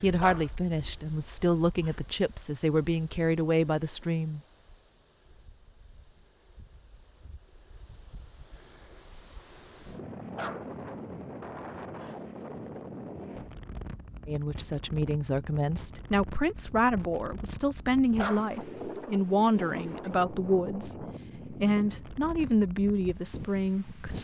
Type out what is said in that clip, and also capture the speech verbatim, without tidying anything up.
He had hardly finished, and was still looking at the chips as they were being carried away by the stream. In which such meetings are commenced. Now Prince Ratibor was still spending his life in wandering about the woods, and not even the beauty of the spring could